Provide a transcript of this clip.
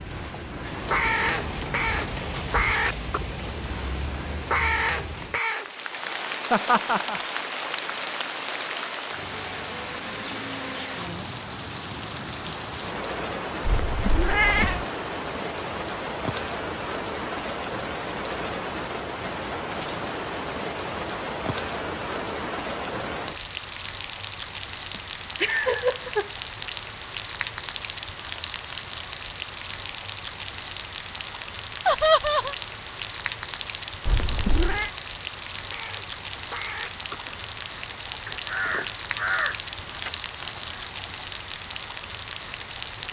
(no speech)